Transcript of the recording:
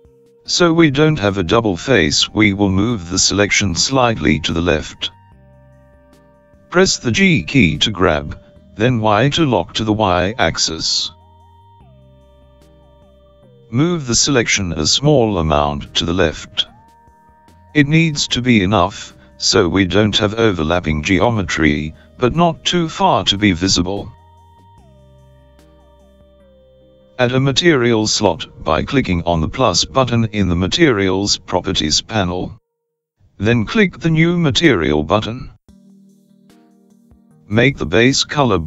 So we don't have a double face, we will move the selection slightly to the left. Press the G key to grab, then Y to lock to the Y axis. Move the selection a small amount to the left. It needs to be enough, so we don't have overlapping geometry, but not too far to be visible. Add a material slot by clicking on the plus button in the Materials Properties panel. Then click the New Material button. Make the base color